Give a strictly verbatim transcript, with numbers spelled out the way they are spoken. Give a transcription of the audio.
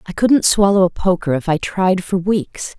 I couldn't swallow a poker if I tried for weeks.